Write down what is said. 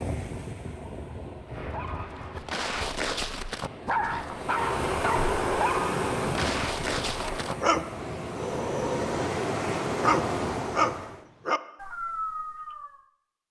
(no speech)